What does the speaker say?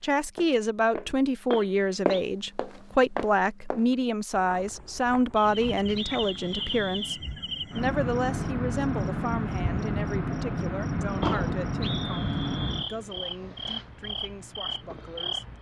Chasky is about 24 years of age, quite black, medium size, sound body and intelligent appearance. Nevertheless, he resembled a farmhand in every particular, his own heart at Tinnacunth, guzzling, deep-drinking swashbucklers.